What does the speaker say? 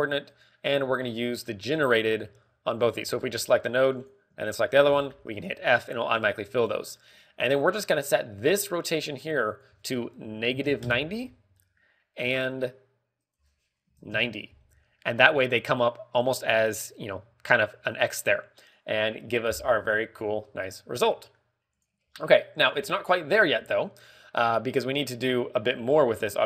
coordinate, and we're going to use the generated on both these. So if we just select the node and then select the other one, we can hit F and it'll automatically fill those. And then we're just going to set this rotation here to -90 and 90. And that way they come up almost as, you know, kind of an X there and give us our very cool, nice result. Okay, now it's not quite there yet though, because we need to do a bit more with this.